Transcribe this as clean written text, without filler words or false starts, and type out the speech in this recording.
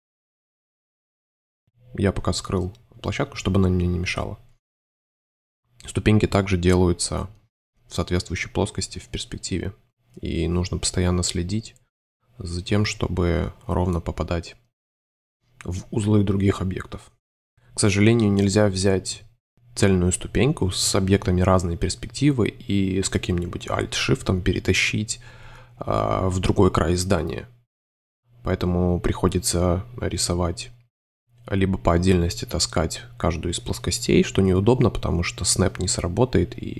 Я пока скрыл площадку, чтобы она мне не мешала. Ступеньки также делаются в соответствующей плоскости в перспективе. И нужно постоянно следить за тем, чтобы ровно попадать в узлы других объектов. К сожалению, нельзя взять цельную ступеньку с объектами разной перспективы и с каким-нибудь Alt-Shift перетащить в другой край здания. Поэтому приходится рисовать либо по отдельности таскать каждую из плоскостей, что неудобно, потому что снэп не сработает и